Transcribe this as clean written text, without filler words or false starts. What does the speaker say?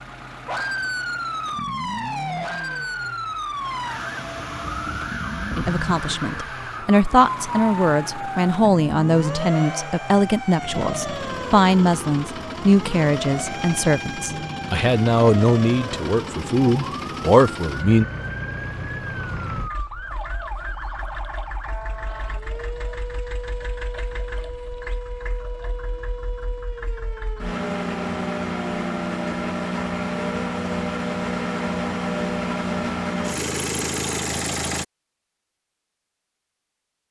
Of accomplishment, and her thoughts and her words ran wholly on those attendants of elegant nuptials, fine muslins, new carriages, and servants. I had now no need to work for food, or for mean.